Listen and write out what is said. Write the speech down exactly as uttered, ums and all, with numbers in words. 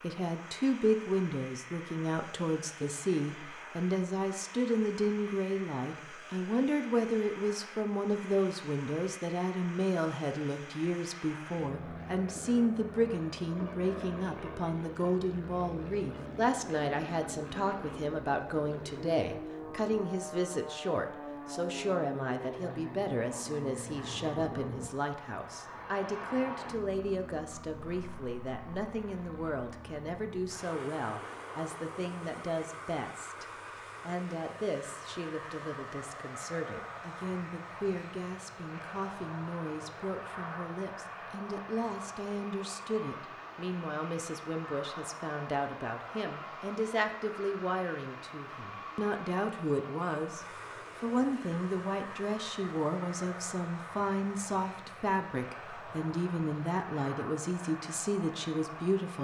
It had two big windows looking out towards the sea, and as I stood in the dim gray light, I wondered whether it was from one of those windows that Adam Mayle had looked years before and seen the brigantine breaking up upon the Golden Ball Reef. Last night I had some talk with him about going today, cutting his visit short. So sure am I that he'll be better as soon as he's shut up in his lighthouse. I declared to Lady Augusta briefly that nothing in the world can ever do so well as the thing that does best. And at this, she looked a little disconcerted. Again the queer gasping, coughing noise broke from her lips, and at last I understood it. Meanwhile, Missus Wimbush has found out about him, and is actively wiring to him. Not doubt who it was. For one thing, the white dress she wore was of some fine, soft fabric, and even in that light it was easy to see that she was beautiful.